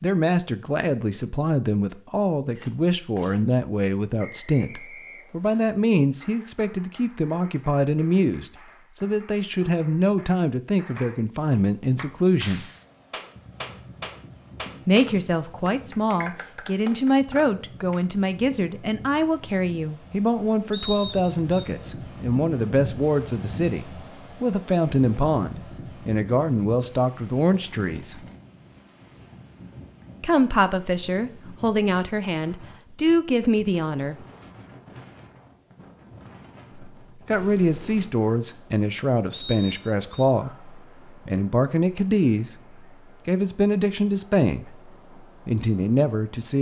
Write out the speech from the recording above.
Their master gladly supplied them with all they could wish for in that way without stint, for by that means he expected to keep them occupied and amused, so that they should have no time to think of their confinement and seclusion. Make yourself quite small, get into my throat, go into my gizzard, and I will carry you. He bought one for 12,000 ducats, in one of the best wards of the city, with a fountain and pond, in a garden well stocked with orange trees. Come, Papa Fisher, holding out her hand, do give me the honor. Got ready his sea stores and his shroud of Spanish grass cloth, and embarking at Cadiz, gave his benediction to Spain, intending never to see